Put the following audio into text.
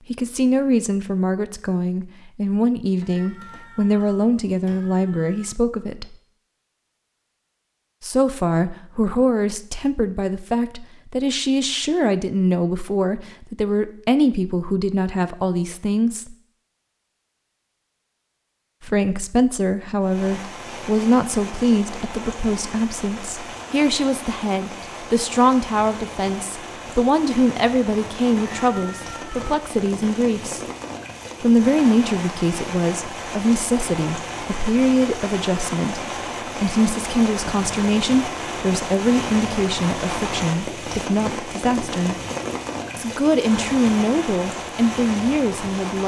He could see no reason for Margaret's going, and one evening, when they were alone together in the library, he spoke of it. So far, her horror is tempered by the fact that she is sure I didn't know before that there were any people who did not have all these things. Frank Spencer, however, was not so pleased at the proposed absence. Here she was the head, the strong tower of defense, the one to whom everybody came with troubles, perplexities, and griefs. From the very nature of the case it was, of necessity, a period of adjustment, and to Mrs. Kendall's consternation, there was every indication of friction, if not disaster. It's good and true and noble, and for years he had